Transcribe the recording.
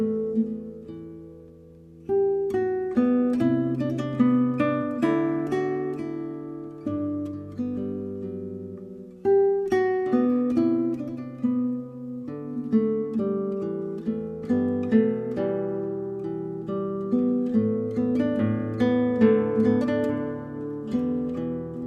(no speech)